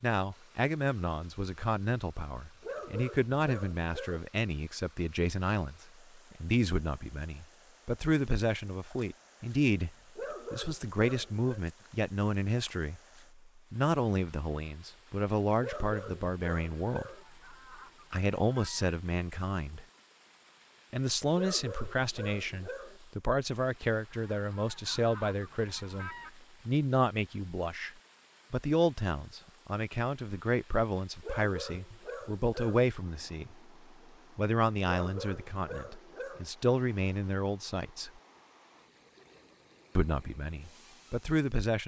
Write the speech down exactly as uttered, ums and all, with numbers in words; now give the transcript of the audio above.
Now, Agamemnon's was a continental power, and he could not have been master of any except the adjacent islands, and these would not be many, but through the possession of a fleet. Indeed, this was the greatest movement yet known in history, not only of the Hellenes, but of a large part of the barbarian world. I had almost said of mankind. And the slowness and procrastination, the parts of our character that are most assailed by their criticism, need not make you blush. But the old towns, on account of the great prevalence of piracy, were built away from the sea, whether on the islands or the continent, and still remain in their old sites. Would not be many, but through the possession